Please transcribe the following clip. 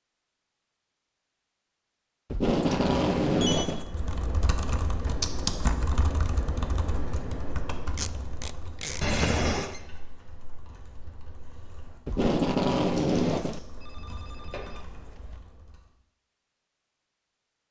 (no speech)